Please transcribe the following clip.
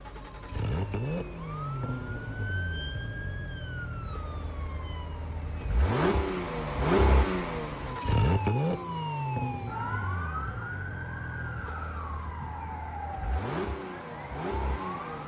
(no speech)